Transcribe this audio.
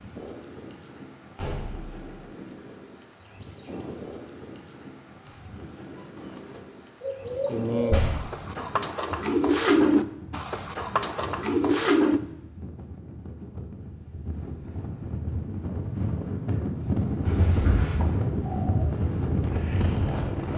Mm-hmm.